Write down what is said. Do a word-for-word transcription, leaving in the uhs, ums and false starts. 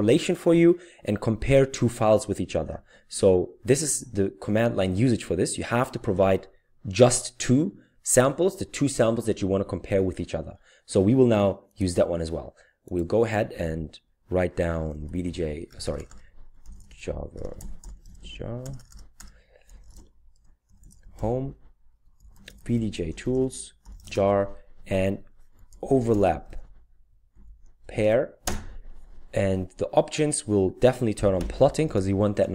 relation for you and compare two files with each other. So this is the command line usage for this. You have to provide just two samples, the two samples that you want to compare with each other. So we will now use that one as well. We'll go ahead and write down B D J, sorry, Java, Java home, B D J tools, jar, and overlap pair. And the options will definitely turn on plotting because you want that